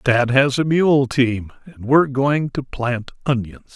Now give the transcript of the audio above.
Dad has a mule team, and we're going to plant onions.